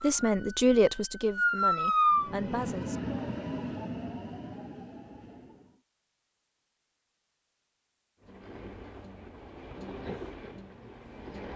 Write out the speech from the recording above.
This meant that Juliet was to give the money, and Basil's